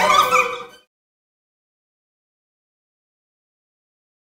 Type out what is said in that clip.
(no speech)